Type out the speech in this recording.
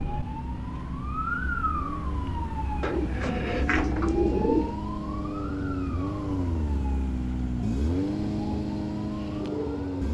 (no speech)